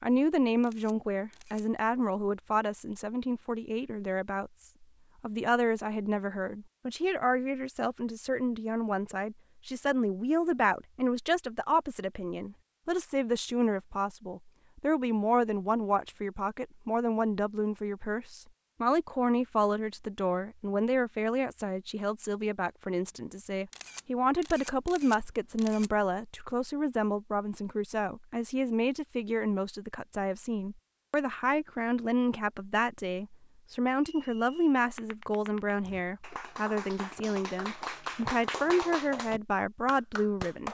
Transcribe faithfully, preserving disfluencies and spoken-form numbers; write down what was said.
I knew the name of Jonquière as an admiral who had fought us in seventeen forty-eight or thereabouts. Of the others I had never heard. When she had argued herself into certainty on one side, she suddenly wheeled about, and was just of the opposite opinion. "Let us save the schooner if possible. There will be more than one watch for your pocket, more than one doubloon for your purse." Molly Corney followed her to the door, and when they were fairly outside she held Sylvia back for an instant to say, "He wanted but a couple of muskets and an umbrella to closely resemble Robinson Crusoe, as he is made to figure in most of the cuts I have seen." She wore the high-crowned linen cap of that day, surmounting her lovely masses of golden brown hair, rather than concealing them, and tied firm to her head by a broad blue ribbon.